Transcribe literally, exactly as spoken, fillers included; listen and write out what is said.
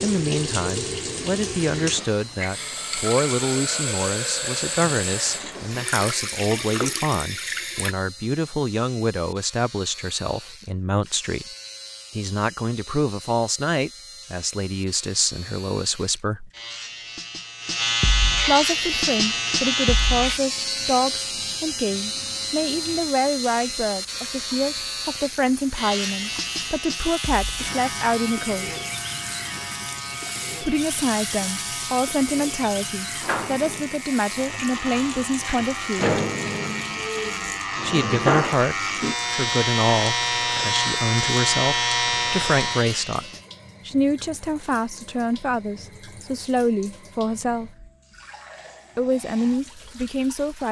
In the meantime, let it be understood that poor little Lucy Morris was a governess in the house of old Lady Fawn, when our beautiful young widow established herself in Mount Street. "He's not going to prove a false knight?" asked Lady Eustace in her lowest whisper. Laws of the twin, for the good of horses, dogs, and game, may even the very wild birds of the field have their friends in Parliament, but the poor cat is left out in the cold. Putting aside, then, all sentimentality, let us look at the matter from a plain business point of view. She had given her heart, for good and all, as she owned to herself, to Frank Greystock. She knew just how fast to turn for others, so slowly for herself. Over his enemies, he became so frightened